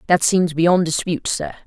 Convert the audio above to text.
That seems beyond dispute, sir.